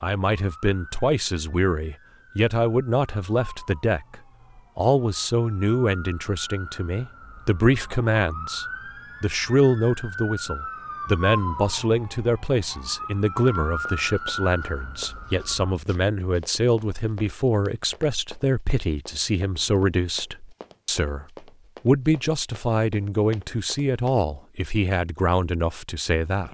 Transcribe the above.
I might have been twice as weary, yet I would not have left the deck. All was so new and interesting to me. The brief commands, the shrill note of the whistle, the men bustling to their places in the glimmer of the ship's lanterns. Yet some of the men who had sailed with him before expressed their pity to see him so reduced. Sir, would be justified in going to sea at all if he had ground enough to say that.